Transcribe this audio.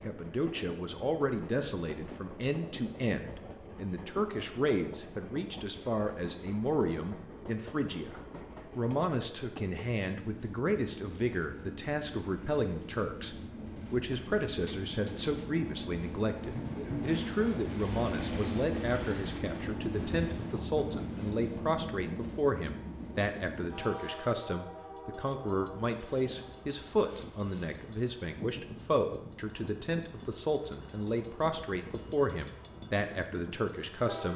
Cappadocia was already desolated from end to end, and the Turkish raids had reached as far as Amorium in Phrygia. Romanus took in hand with the greatest of vigor the task of repelling the Turks, which his predecessors had so grievously neglected. It is true that Romanus was led after his capture to the tent of the Sultan and lay prostrate before him, that after the Turkish custom, the conqueror might place his foot on the neck of his vanquished foe. To the tent of the Sultan and lay prostrate before him, that after the Turkish custom,